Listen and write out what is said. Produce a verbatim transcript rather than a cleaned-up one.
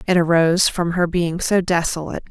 It arose from her being so desolate